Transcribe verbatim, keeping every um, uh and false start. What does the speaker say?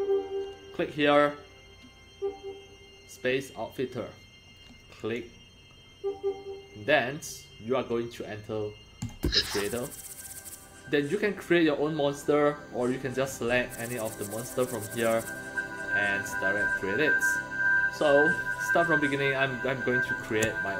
Click here, Space Outfitter. Click. Then you are going to enter the creator. Then you can create your own monster, or you can just select any of the monster from here and direct create it. So start from beginning. I'm I'm going to create my